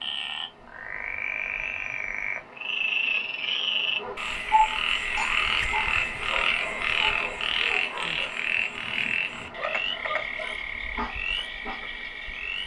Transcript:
(no speech)